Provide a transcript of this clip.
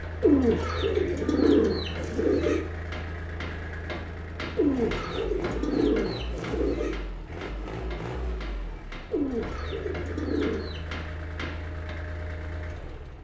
(no speech)